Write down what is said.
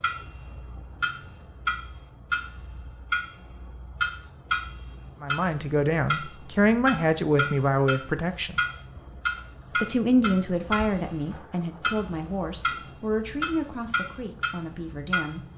my mind to go down, carrying my hatchet with me by way of protection. The 2 Indians who had fired at me and had killed my horse were retreating across the creek on a beaver dam